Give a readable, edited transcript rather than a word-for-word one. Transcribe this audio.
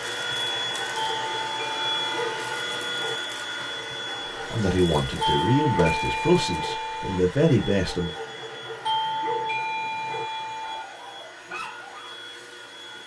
and that he wanted to reinvest his proceeds in the very best of